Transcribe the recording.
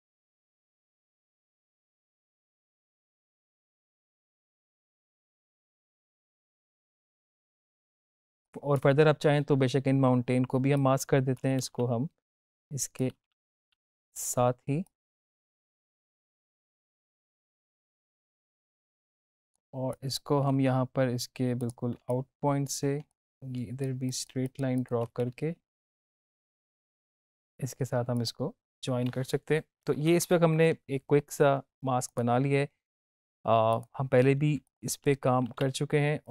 और फर्दर आप चाहें तो बेशक इन माउंटेन को भी हम मास्क कर देते हैं, इसको हम इसके साथ ही और इसको हम यहाँ पर इसके बिल्कुल आउट पॉइंट से इधर भी स्ट्रेट लाइन ड्रॉ करके इसके साथ हम इसको ज्वाइन कर सकते हैं। तो ये इस पर हमने एक क्विक सा मास्क बना लिया है। हम पहले भी इस पे काम कर चुके हैं